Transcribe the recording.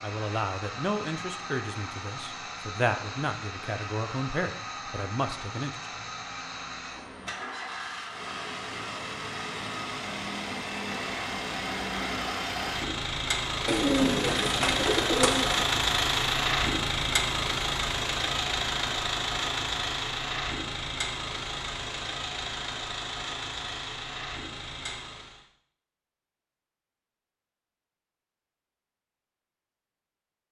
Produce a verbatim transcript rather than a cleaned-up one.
I will allow that no interest urges me to this, for that would not be the categorical imperative, but I must take an interest.